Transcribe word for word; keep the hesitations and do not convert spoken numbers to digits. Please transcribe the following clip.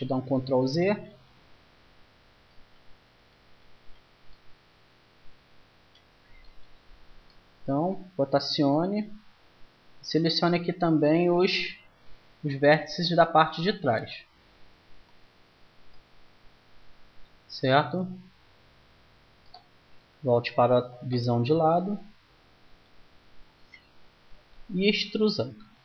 Vou dar um control Z. Então, rotacione. Selecione aqui também os, os vértices da parte de trás. Certo? Volte para a visão de lado. E extrusão.